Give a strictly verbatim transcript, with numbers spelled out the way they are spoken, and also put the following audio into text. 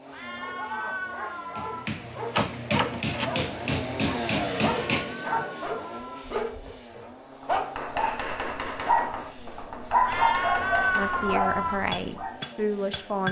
Her fear of her age through Lishbon